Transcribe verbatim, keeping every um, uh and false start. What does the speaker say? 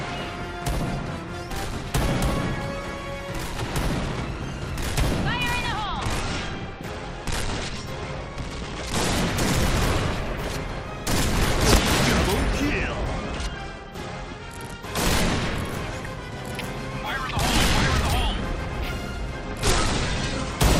(no speech)